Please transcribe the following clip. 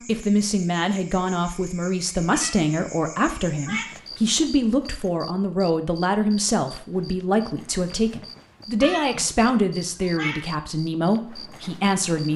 If the missing man had gone off with Maurice the Mustanger or after him, he should be looked for on the road the latter himself would be likely to have taken. The day I expounded this theory to Captain Nemo, he answered me